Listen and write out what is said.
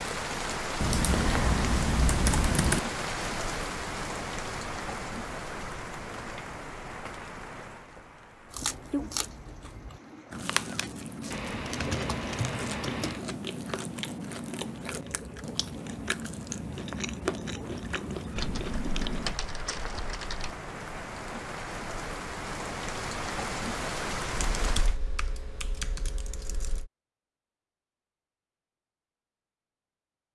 (no speech)